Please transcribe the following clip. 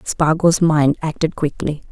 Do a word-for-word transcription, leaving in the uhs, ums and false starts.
Spargo's mind acted quickly.